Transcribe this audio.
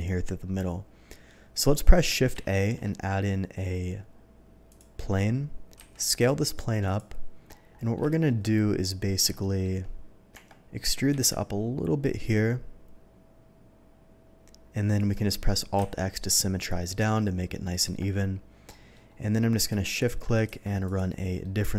here through the middle. So let's press Shift A and add in a plane, scale this plane up, and what we're going to do is basically extrude this up a little bit here, and then we can just press Alt X to symmetrize down to make it nice and even. And then I'm just going to shift click and run a difference